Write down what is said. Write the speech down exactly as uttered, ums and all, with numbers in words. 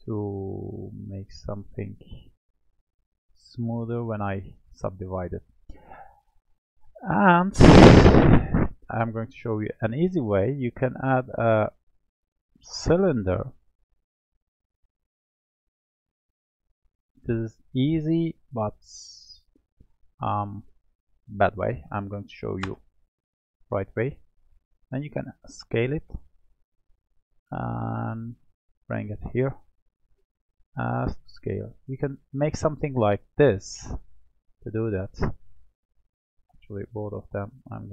to make something smoother when I subdivide it. And I'm going to show you an easy way. You can add a cylinder. This is easy but um, bad way. I'm going to show you right way. Then you can scale it and bring it here as scale. You can make something like this to do that. Actually, both of them I'm